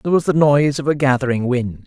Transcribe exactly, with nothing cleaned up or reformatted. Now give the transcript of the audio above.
There was the noise of a gathering wind.